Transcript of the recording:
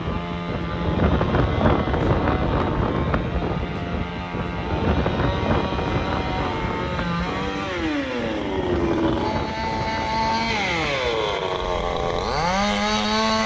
(no speech)